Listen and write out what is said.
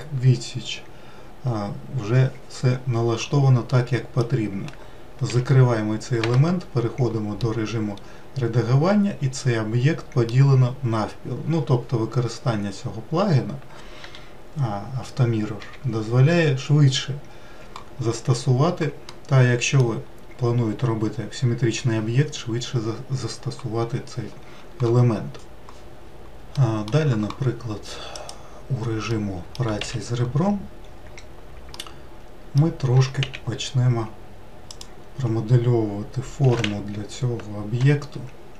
відсіч вже все налаштовано так, як потрібно. Закриваємо цей елемент, переходимо до режиму редагування і цей об'єкт поділено навпіл. Тобто використання цього плагіна Автомірор дозволяє швидше застосувати, та якщо ви плануєте робити симетричний об'єкт, швидше застосувати цей елемент. Далі, наприклад, у режиму праці з ребром ми трошки почнемо промодельовувати форму для цього об'єкту.